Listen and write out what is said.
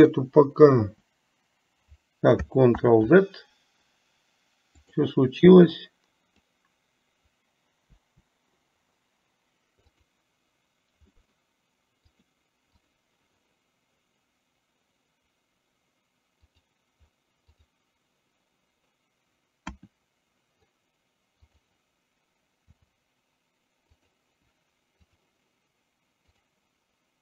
Эту пока так, Ctrl-Z. Что случилось?